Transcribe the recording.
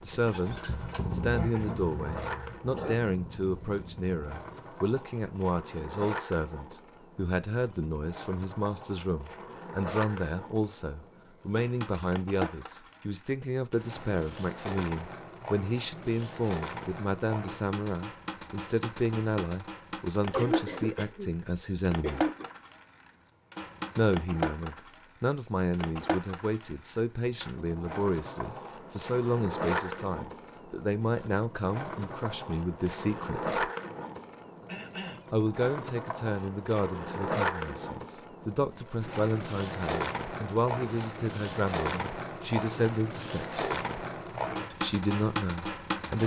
The servants, standing in the doorway, not daring to approach nearer, were looking at Noirtier's old servant, who had heard the noise from his master's room, and run there also, remaining behind the others. He was thinking of the despair of Maximilien when he should be informed that Madame de Saint Méran, instead of being an ally, was unconsciously acting as his enemy. No, he murmured, none of my enemies would have waited so patiently and laboriously for so long a space of time, that they might now come and crush me with this secret. I will go and take a turn in the garden to recover myself. The doctor pressed Valentine's hand, and while he visited her grandmother, she descended the steps. She did not know, and